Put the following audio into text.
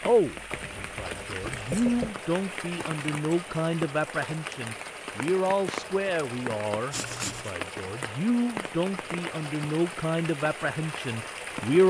Oh, you don't be under no kind of apprehension. We're all square, we are, cried George. You don't be under no kind of apprehension. We're